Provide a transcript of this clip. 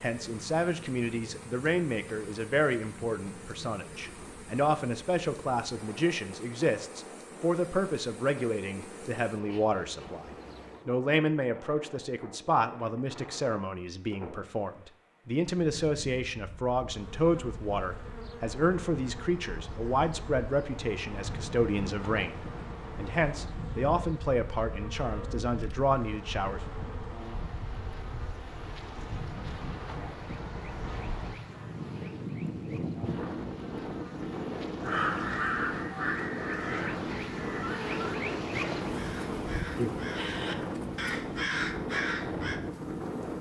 Hence, in savage communities, the Rainmaker is a very important personage, and often a special class of magicians exists for the purpose of regulating the heavenly water supply. No layman may approach the sacred spot while the mystic ceremony is being performed. The intimate association of frogs and toads with water has earned for these creatures a widespread reputation as custodians of rain, and hence, they often play a part in charms designed to draw needed showers.